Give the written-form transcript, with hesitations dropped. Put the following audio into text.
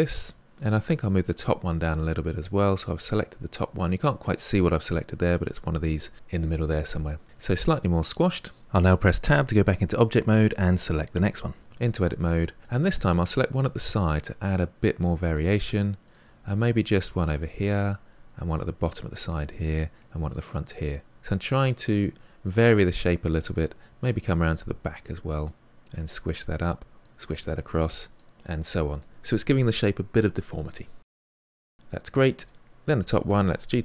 this. And I think I'll move the top one down a little bit as well. So I've selected the top one. You can't quite see what I've selected there, but it's one of these in the middle there somewhere. So slightly more squashed. I'll now press Tab to go back into object mode and select the next one. Into edit mode. And this time I'll select one at the side to add a bit more variation. And maybe just one over here, and one at the bottom at the side here, and one at the front here. So I'm trying to vary the shape a little bit, maybe come around to the back as well, and squish that up, squish that across, and so on. So it's giving the shape a bit of deformity. That's great. Then the top one, let's